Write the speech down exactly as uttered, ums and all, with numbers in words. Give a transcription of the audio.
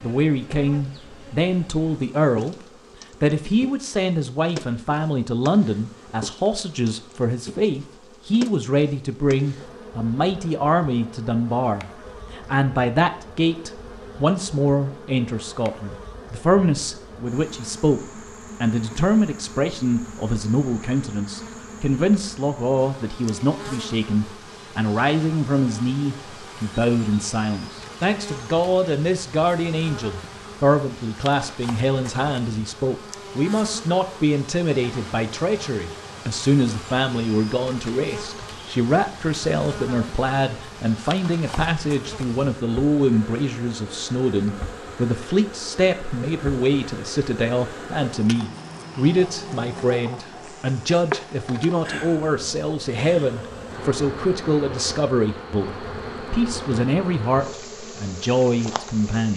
The weary king then told the Earl that if he would send his wife and family to London as hostages for his faith, he was ready to bring a mighty army to Dunbar, and by that gate once more enter Scotland. The firmness with which he spoke, and the determined expression of his noble countenance, convinced Loch Awe that he was not to be shaken, and rising from his knee, he bowed in silence. Thanks to God and this guardian angel, fervently clasping Helen's hand as he spoke, we must not be intimidated by treachery. As soon as the family were gone to rest, she wrapped herself in her plaid, and finding a passage through one of the low embrasures of Snowdon, with a fleet step made her way to the citadel and to me. Read it, my friend, and judge if we do not owe ourselves to heaven for so critical a discovery. Peace was in every heart, and joy its companion.